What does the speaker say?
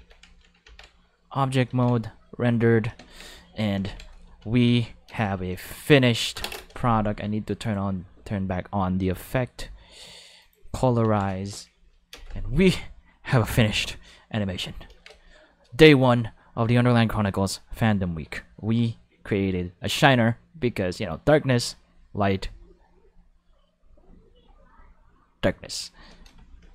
object mode, rendered, and we have a finished product. I need to turn back on the effect, colorize, and we have a finished animation. Day 1 of the Underland Chronicles Fandom Week. We created a shiner because, you know, darkness, light, darkness.